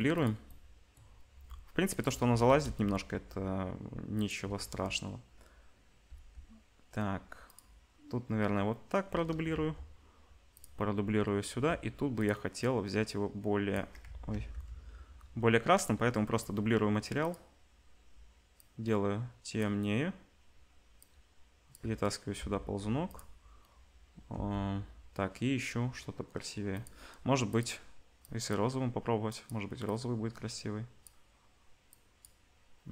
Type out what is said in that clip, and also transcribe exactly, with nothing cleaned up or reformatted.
В принципе, то, что оно залазит немножко, это ничего страшного. Так, тут, наверное, вот так продублирую. Продублирую сюда, и тут бы я хотел взять его более, ой, более красным, поэтому просто дублирую материал. Делаю темнее. Перетаскиваю сюда ползунок. Так, и ищу что-то красивее. Может быть, если розовым попробовать, может быть, розовый будет красивый.